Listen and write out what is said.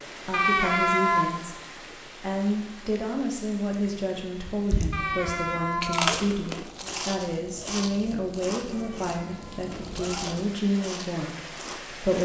occupy his evenings, and did honestly what his judgment told him was the one thing to do, that is, remain away from a fire that could give no genial warmth, but